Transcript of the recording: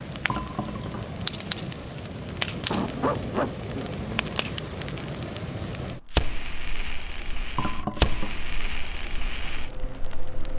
(no speech)